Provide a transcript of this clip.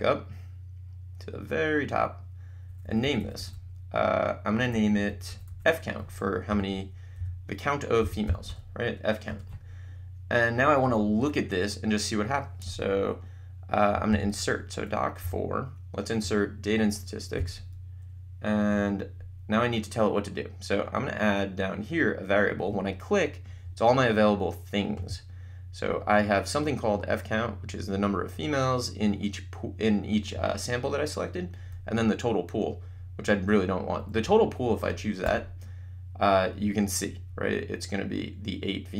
up to the very top and name this. I'm going to name it F count for the count of females, right? F count. And now I want to look at this and just see what happens. So I'm going to insert, so doc4, let's insert data and statistics. And now I need to tell it what to do. So I'm going to add down here a variable. When I click, it's all my available things. So I have something called F count, which is the number of females in each sample that I selected, and then the total pool, which I really don't want. The total pool, if I choose that, you can see, right? It's going to be the 8 females.